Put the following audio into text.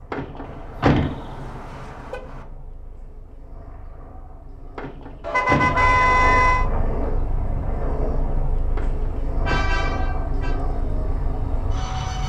(no speech)